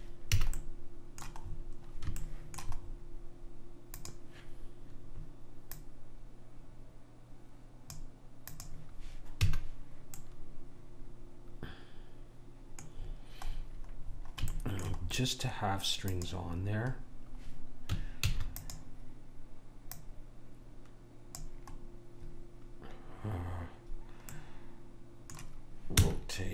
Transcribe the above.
Just to have strings on there.